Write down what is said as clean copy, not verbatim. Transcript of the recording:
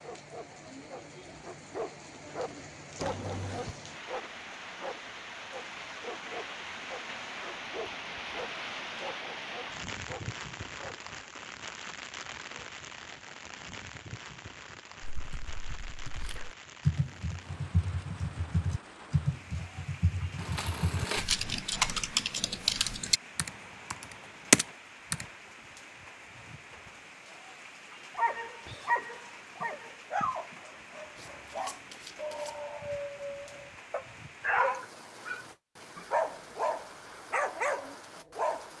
(no speech)